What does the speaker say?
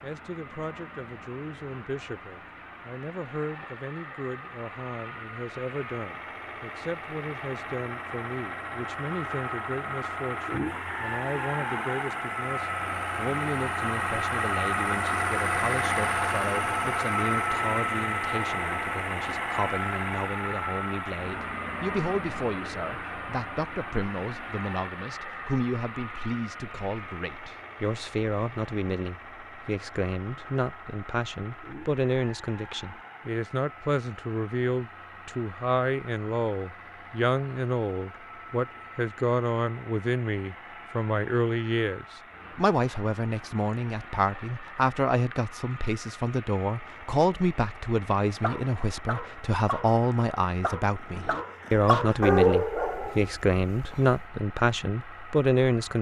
As to the project of a Jerusalem bishopric, I never heard of any good or harm it has ever done, except what it has done for me, which many think a great misfortune, and I one of the greatest of mercies. Woman looked to me impression of a lady when she's got a polished up fellow, looks a mere tawdry imitation like it when she's cobbing and nobbing with a homely blade. You behold before you, sir, that Dr. Primrose, the monogamist, whom you have been pleased to call great. Your sphere ought not to be middling, he exclaimed, not in passion, but in earnest conviction. It is not pleasant to reveal to high and low, young and old, what has gone on within me from my early years. My wife, however, next morning at parting, after I had got some paces from the door, called me back to advise me in a whisper to have all my eyes about me. You ought not to be middling, he exclaimed, not in passion, but in earnest conviction.